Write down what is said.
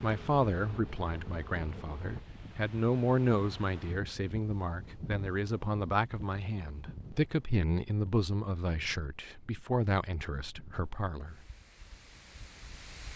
"My father," replied my grandfather, "had no more nose, my dear, saving the mark, than there is upon the back of my hand. Stick a pin in the bosom of thy shirt before thou enterest her parlour."